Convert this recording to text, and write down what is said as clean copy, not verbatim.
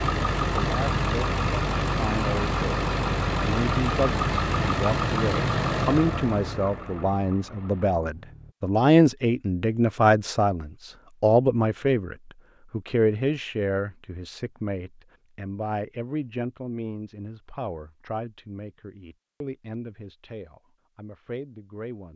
Humming to myself the lines of the ballad. The lions ate in dignified silence, all but my favorite, who carried his share to his sick mate, and by every gentle means in his power tried to make her eat. At the end of his tale, I'm afraid the gray one